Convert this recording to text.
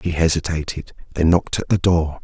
He hesitated, then knocked at the door.